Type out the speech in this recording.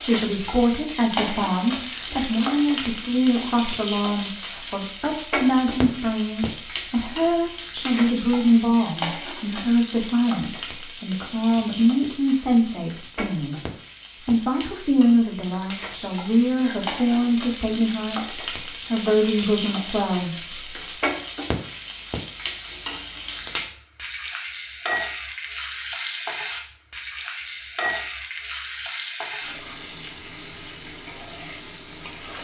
usually sporting as they farmed, but Maya could see across the lawn or up the mountain stream, and hers shall be the brooding balm, and hers the silence, and the calm, neat and sensate things, and vital feelings of the lass shall rear her form to stately heart, her virgin bosom swell.